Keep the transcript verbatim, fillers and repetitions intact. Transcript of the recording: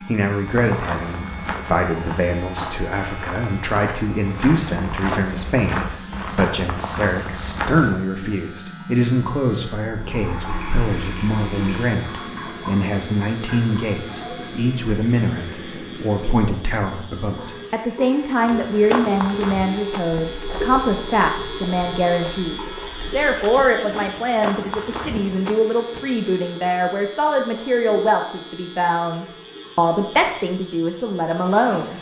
He now regretted having invited the Vandals to Africa and tried to induce them to return to Spain, but Genseric sternly refused. It is enclosed by arcades with pillars of marble and granite, and has nineteen gates, each with a minaret, or pointed tower above it. At the same time that weary men demand repose, accomplished facts demand guarantees. Therefore, it was my plan to visit the cities and do a little freebooting there, where solid material wealth is to be found. All the best thing to do is to let him alone.